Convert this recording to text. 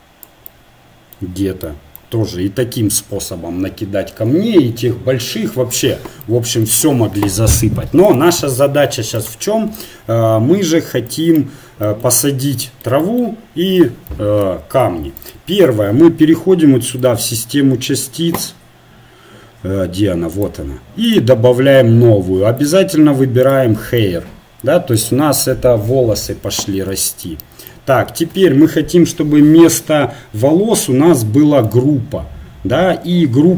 где-то. Тоже и таким способом накидать камней, и тех больших вообще, в общем, все могли засыпать. Но наша задача сейчас в чем? Мы же хотим посадить траву и камни. Первое, мы переходим вот сюда в систему частиц. Где она? Вот она. И добавляем новую. Обязательно выбираем hair. Да, то есть у нас это волосы пошли расти. Так, теперь мы хотим, чтобы вместо волос у нас была группа. Да, и группа